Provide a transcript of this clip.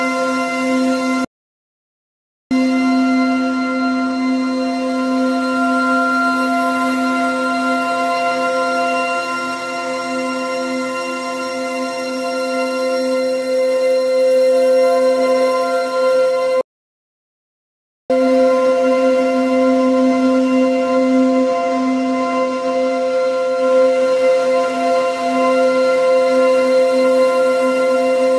(no speech)